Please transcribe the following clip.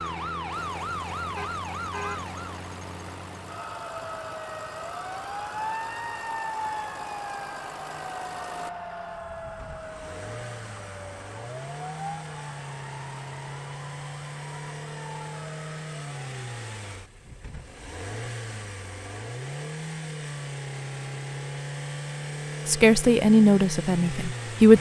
Scarcely any notice of anything. He would